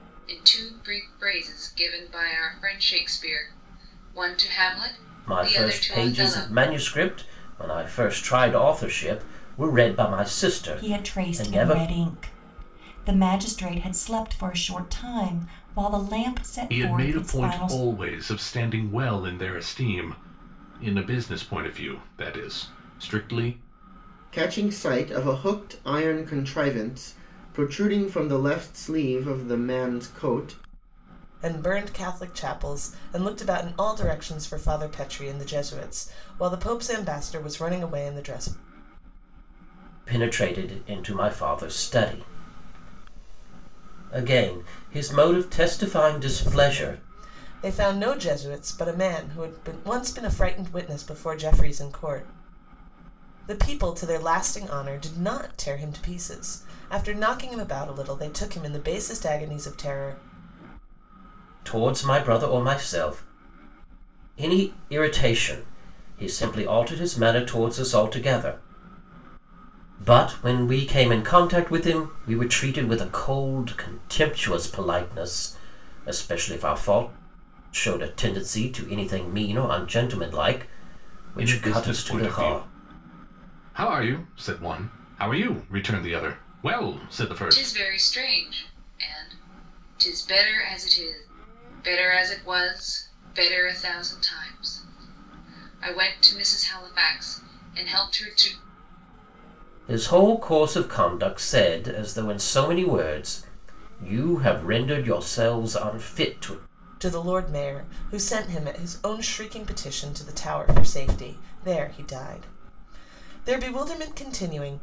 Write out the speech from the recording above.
in 2 brief phrases given by our friend Shakespeare, one to Hamlet, my first pages of manuscript, when I first tried authorship, were read by my sister. He had traced in red ink. The magistrate had slept for a short time, while the lamp set forth its final... He had made a point always of standing well in their esteem, in a business point of view, that is, strictly. Catching sight of a hooked iron contrivance protruding from the left sleeve of the man's coat, and burned Catholic chapels, and looked about in all directions for Father Petri and the Jesuits, while the Pope's ambassador was running away in the dress. Penetrated into my father's study. Again, his mode of testifying displeasure. They found no Jesuits, but a man who had once been a frightened witness before Jeffreys in court. The people, to their lasting honour, did not tear him to pieces. After knocking him about a little, they took him in the basest agonies of terror. Towards my brother or myself, any irritation, he simply altered his manner towards us altogether. But when we came in contact with him, we were treated with a cold, contemptuous politeness, especially if our fault showed a tendency to anything mean or ungentlemanlike, which cut us to the heart. "How are you?" said one. "How are you?" returned the other. "Well," said the first. "'Tis very strange, and 'tis better as it is, better as it was, better 1,000 times. I went to Mrs. Halifax, and helped her to..." His whole course of conduct said, as though in so many words, "You have rendered yourselves unfit to the Lord Mayor, who sent him at his own shrieking petition to the Tower for safety. There he died. Their bewilderment continuing,